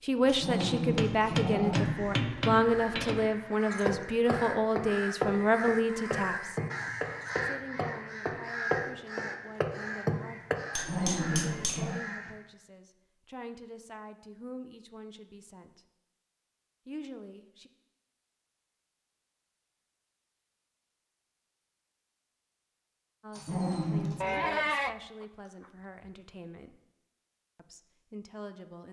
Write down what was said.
She wished that she could be back again at the fort, long enough to live one of those beautiful old days from reveille to taps. Sitting down on a pile of cushions at one end of the hearth, sorting her purchases, trying to decide to whom each one should be sent. Usually, she Allison planned something especially pleasant for her entertainment, intelligible